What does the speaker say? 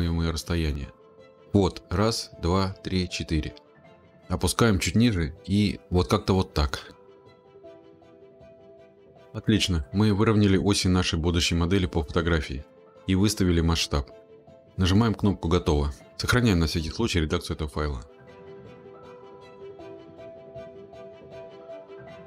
расстояние. Вот, 1, 2, 3, 4. Опускаем чуть ниже и вот как-то вот так. Отлично, мы выровняли оси нашей будущей модели по фотографии и выставили масштаб. Нажимаем кнопку «Готово». Сохраняем на всякий случай редакцию этого файла.